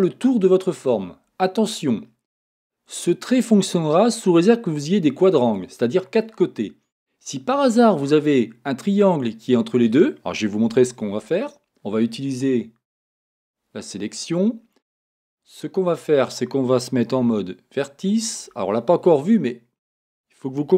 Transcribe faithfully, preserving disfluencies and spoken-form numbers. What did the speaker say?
le tour de votre forme. Attention, ce trait fonctionnera sous réserve que vous ayez des quadrangles, c'est-à-dire quatre côtés. Si par hasard vous avez un triangle qui est entre les deux, alors je vais vous montrer ce qu'on va faire. On va utiliser la sélection. Ce qu'on va faire, c'est qu'on va se mettre en mode vertice. Alors on ne l'a pas encore vu, mais il faut que vous compreniez.